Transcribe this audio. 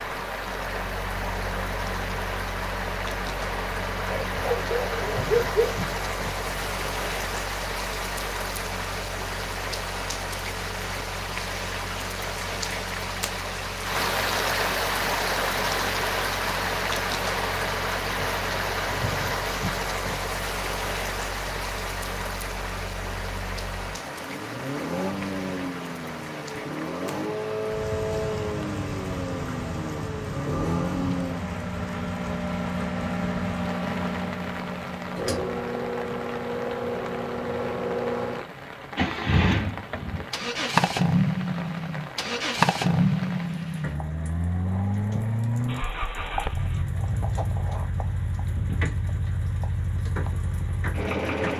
(no speech)